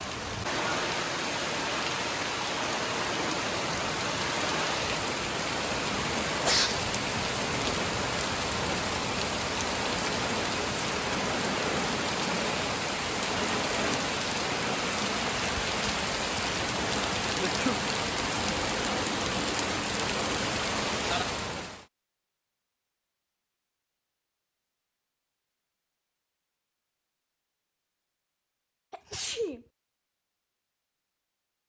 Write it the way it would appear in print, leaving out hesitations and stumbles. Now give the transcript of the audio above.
(no speech)